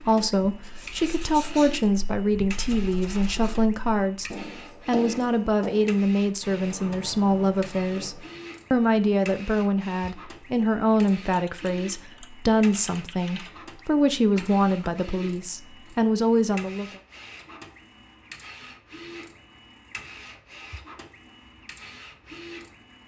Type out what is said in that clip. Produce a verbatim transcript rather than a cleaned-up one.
Also, she could tell fortunes by reading tea leaves and shuffling cards, and was not above aiding the maidservants in their small love affairs. The firm idea that Berwin had, in her own emphatic phrase, done something, for which he was wanted by the police, and was always on the lookout.